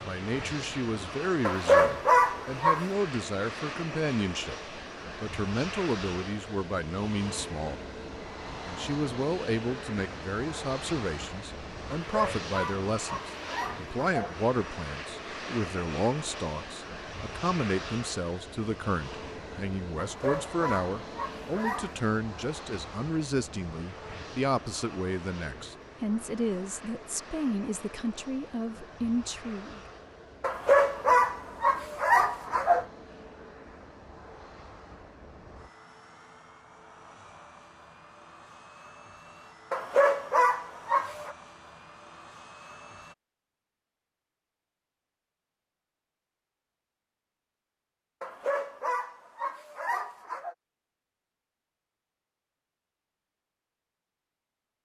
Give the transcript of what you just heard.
By nature she was very reserved and had no desire for companionship, but her mental abilities were by no means small, and she was well able to make various observations and profit by their lessons. The pliant water plants, with their long stalks, accommodate themselves to the current, hanging westwards for an hour, only to turn just as unresistingly the opposite way the next. Hence it is that Spain is the country of intrigue.